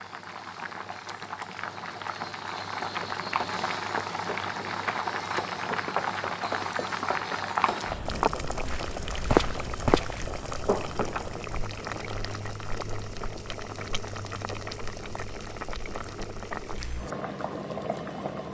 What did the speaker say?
(no speech)